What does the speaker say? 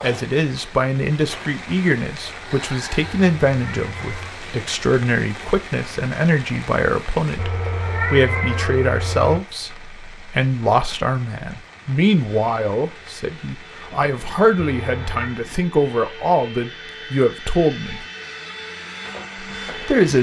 as it is by an industry eagerness which was taken advantage of with extraordinary quickness and energy by our opponent. We have betrayed ourselves and lost our man. Meanwhile, said he, I have hardly had time to think over all that you have told me. There is a